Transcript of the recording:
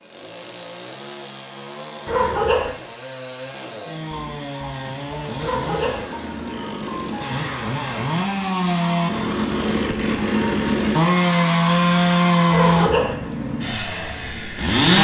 (no speech)